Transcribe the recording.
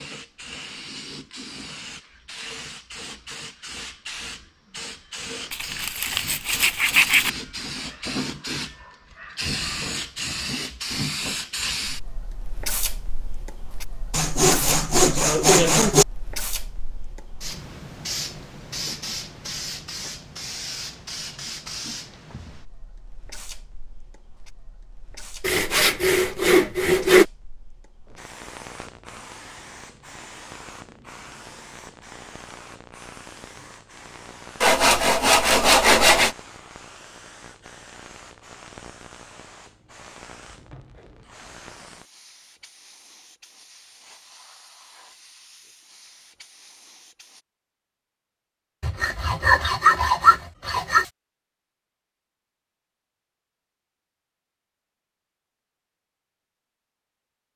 (no speech)